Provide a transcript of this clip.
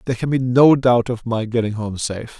there can be no doubt of my getting home safe.